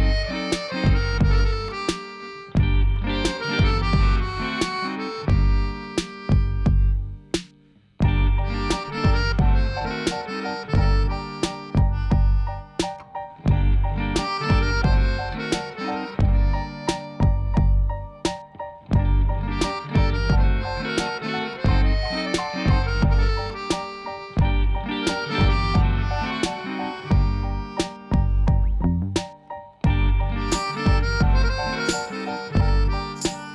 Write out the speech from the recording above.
(no speech)